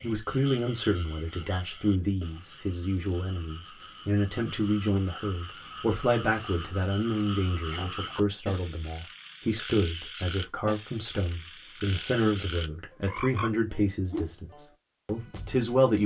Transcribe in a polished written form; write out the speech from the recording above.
He was clearly uncertain whether to dash through these, his usual enemies, in an attempt to rejoin the herd, or fly backward to that unknown danger which had first startled them all. He stood, as if carved from stone, in the centre of the road, at 300 paces distance. "'Tis well that you